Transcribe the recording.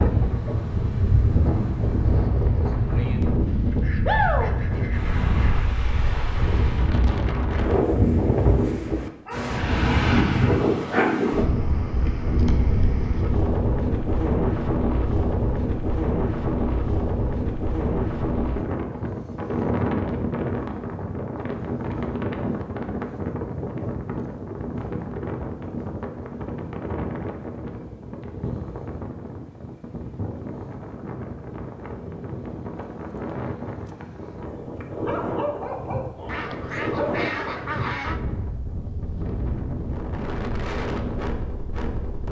Breathe.